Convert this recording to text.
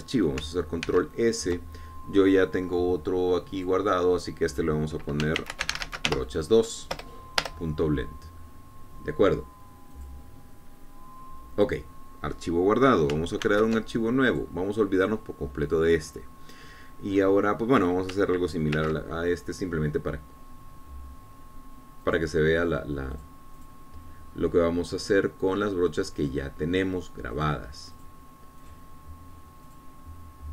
archivo. Vamos a hacer control S. Yo ya tengo otro aquí guardado, así que este le vamos a poner brochas 2.blend. De acuerdo. Ok, archivo guardado. Vamos a crear un archivo nuevo. Vamos a olvidarnos por completo de este. Y ahora, pues bueno, vamos a hacer algo similar a este, simplemente para que se vea lo que vamos a hacer con las brochas que ya tenemos grabadas.